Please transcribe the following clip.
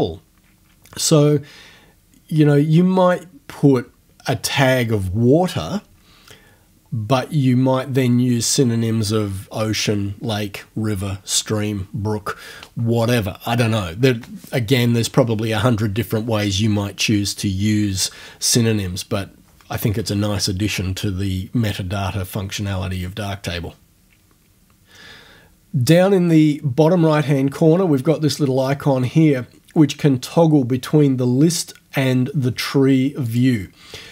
So, you might put a tag of water, but you might then use synonyms of ocean, lake, river, stream, brook, whatever. I don't know. There's probably 100 different ways you might choose to use synonyms, but I think it's a nice addition to the metadata functionality of Darktable. Down in the bottom right-hand corner, we've got this little icon here, which can toggle between the list and the tree view.